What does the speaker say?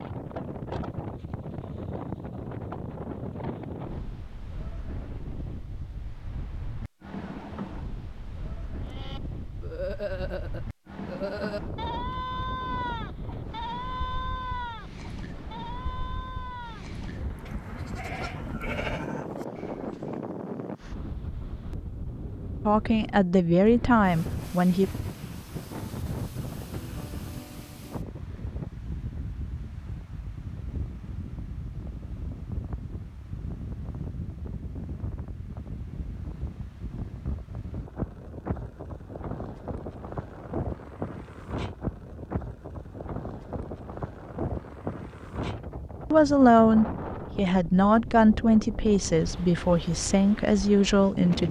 Talking at the very time when he was alone. He had not gone 20 paces before he sank as usual into